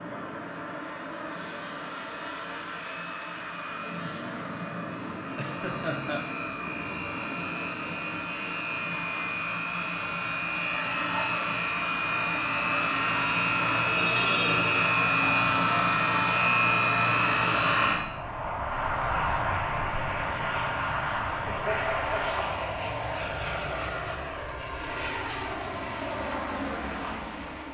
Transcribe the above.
(no speech)